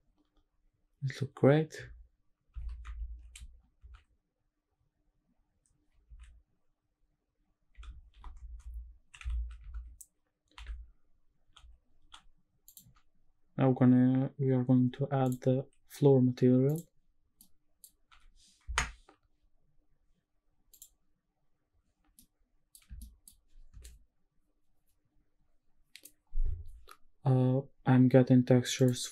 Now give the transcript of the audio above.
This looks great. Now we are going to add the floor material. I'm getting textures